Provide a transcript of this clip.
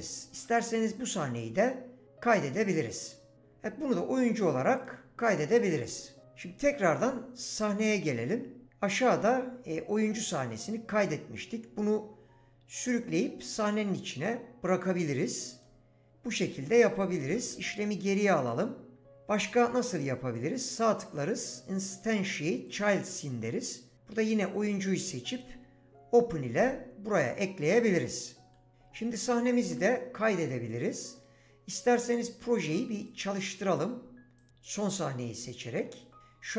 İsterseniz bu sahneyi de kaydedebiliriz. Bunu da oyuncu olarak kaydedebiliriz. Şimdi tekrardan sahneye gelelim. Aşağıda oyuncu sahnesini kaydetmiştik. Bunu sürükleyip sahnenin içine bırakabiliriz. Bu şekilde yapabiliriz. İşlemi geriye alalım. Başka nasıl yapabiliriz? Sağ tıklarız. Instantiate Child Scene deriz. Burada yine oyuncuyu seçip Open ile buraya ekleyebiliriz. Şimdi sahnemizi de kaydedebiliriz. İsterseniz projeyi bir çalıştıralım. Son sahneyi seçerek.